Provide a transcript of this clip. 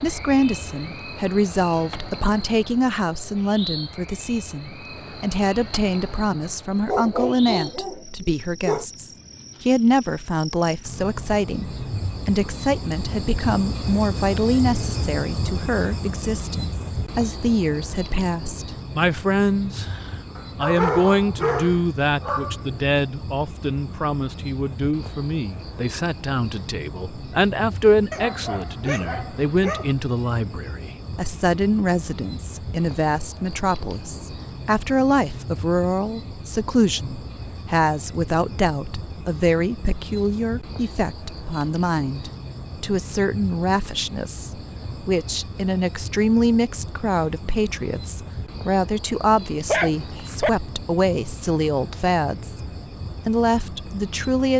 Miss Grandison had resolved upon taking a house in London for the season, and had obtained a promise from her uncle and aunt to be her guests. He had never found life so exciting, and excitement had become more vitally necessary to her existence as the years had passed. My friends, I am going to do that which the dead often promised he would do for me. They sat down to table, and after an excellent dinner they went into the library. A sudden residence in a vast metropolis, after a life of rural seclusion, has without doubt a very peculiar effect upon the mind, to a certain raffishness which, in an extremely mixed crowd of patriots, rather too obviously swept away silly old fads, and left the truly